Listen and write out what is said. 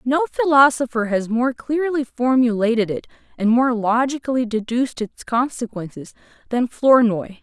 No philosopher has more clearly formulated it and more logically deduced its consequences than Flournoy.